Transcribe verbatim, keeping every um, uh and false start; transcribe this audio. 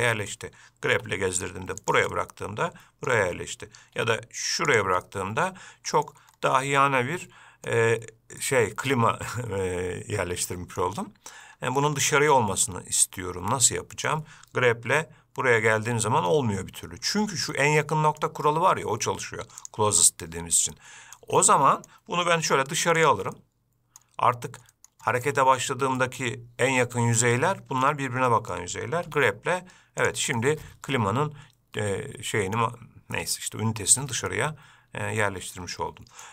yerleşti. Greple gezdirdiğimde buraya bıraktığımda buraya yerleşti. Ya da şuraya bıraktığımda çok dahiyane bir e, şey klima e, yerleştirmiş oldum. Yani bunun dışarıya olmasını istiyorum. Nasıl yapacağım? Greple buraya geldiğim zaman olmuyor bir türlü. Çünkü şu en yakın nokta kuralı var ya, o çalışıyor. Closest dediğimiz için. O zaman bunu ben şöyle dışarıya alırım. Artık harekete başladığımdaki en yakın yüzeyler, bunlar birbirine bakan yüzeyler. Greple evet şimdi klimanın e, şeyini, neyse işte ünitesini dışarıya e, yerleştirmiş oldum.